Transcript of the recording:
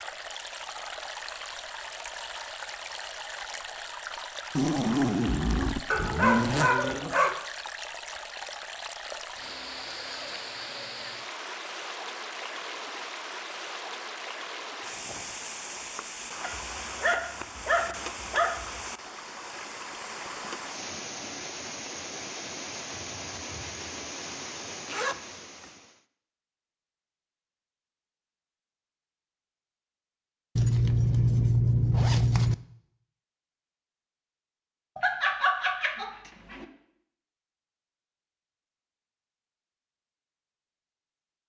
(no speech)